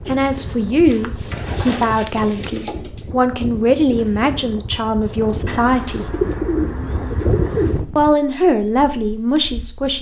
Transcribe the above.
And as for you, he bowed gallantly, one can readily imagine the charm of your society. While in her lovely, mushy, squishy